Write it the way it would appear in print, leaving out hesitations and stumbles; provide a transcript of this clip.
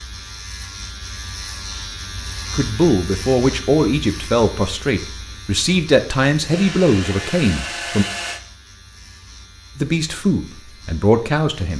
Bull, before which all Egypt fell prostrate, received at times heavy blows of a cane from the beast Fu, and brought cows to him.